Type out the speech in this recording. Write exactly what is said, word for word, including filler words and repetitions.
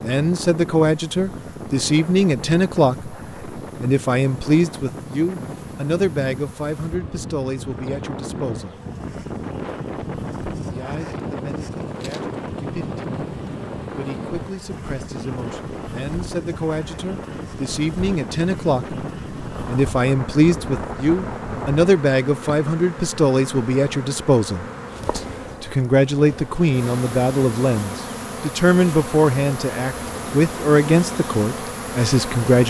"Then," said the coadjutor, "this evening at ten o'clock, and if I am pleased with you, another bag of five hundred pistoles will be at your disposal." The eyes of the menacing coadjutor cupidity, but he quickly suppressed his emotion. "Then," said the coadjutor, "this evening at ten o'clock, and if I am pleased with you, another bag of five hundred pistoles will be at your disposal." To congratulate the Queen on the Battle of Lens, determined beforehand to act with or against the court as his congratulations